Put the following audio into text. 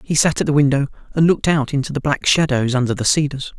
He sat at the window and looked out into the black shadows under the cedars.